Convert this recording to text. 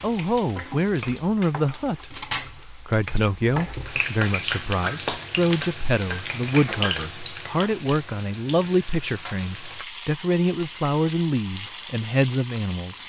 "Oh ho! Where is the owner of the hut?" cried Pinocchio, very much surprised. Rode Geppetto, the wood carver, hard at work on a lovely picture frame, decorating it with flowers and leaves and heads of animals.